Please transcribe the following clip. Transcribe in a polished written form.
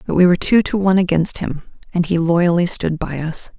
But we were 2 to 1 against him, and he loyally stood by us.